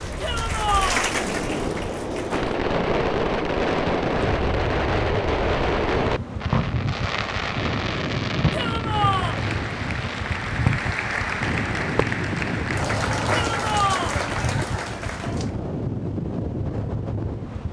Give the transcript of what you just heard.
(no speech)